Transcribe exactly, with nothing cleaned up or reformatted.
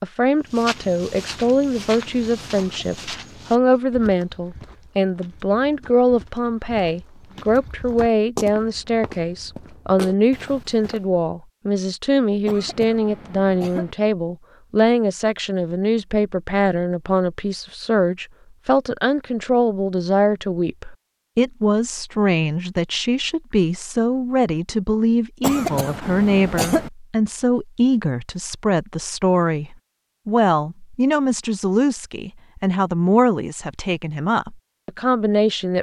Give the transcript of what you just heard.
A framed motto extolling the virtues of friendship hung over the mantel, and the blind girl of Pompeii groped her way down the staircase on the neutral-tinted wall. Missus Toomey, who was standing at the dining-room table, laying a section of a newspaper pattern upon a piece of serge, felt an uncontrollable desire to weep. It was strange that she should be so ready to believe evil of her neighbor, and so eager to spread the story. Well, you know Mister Zaluski, and how the Morleys have taken him up. A combination that